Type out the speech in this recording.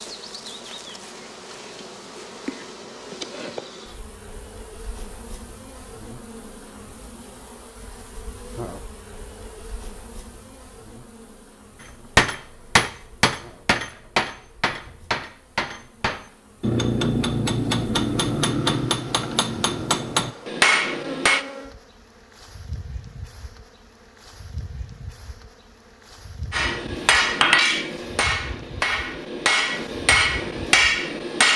(no speech)